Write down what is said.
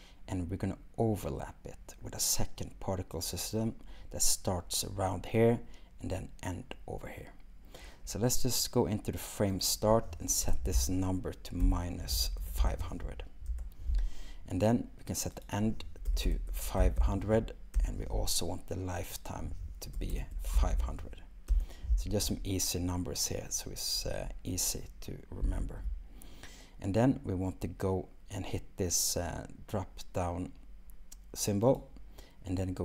and we're going to overlap it with a second particle system that starts around here and then end over here. So let's just go into the frame start and set this number to -500. And then we can set the end to 500, and we also want the lifetime to be 500. So just some easy numbers here, so it's easy to remember. And then we want to go and hit this drop down symbol and then go